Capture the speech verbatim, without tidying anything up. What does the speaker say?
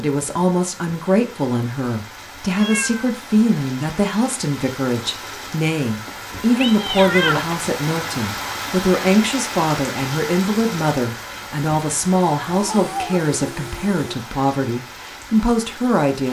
It was almost ungrateful in her to have a secret feeling that the Helston vicarage, nay, even the poor little house at Milton, with her anxious father and her invalid mother, and all the small household cares of comparative poverty, composed her idea